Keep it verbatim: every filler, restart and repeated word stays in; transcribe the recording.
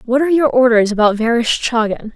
What are your orders about Vereshchagin?